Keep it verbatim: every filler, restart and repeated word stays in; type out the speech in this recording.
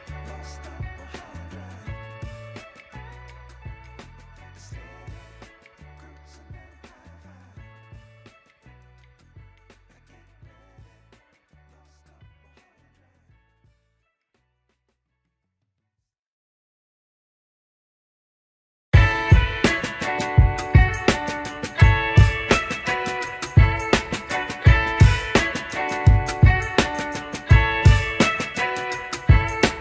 (no speech)